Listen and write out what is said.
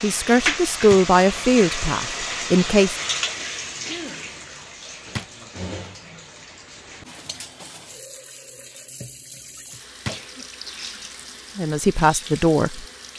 He skirted the school by a field path in case... him as he passed the door.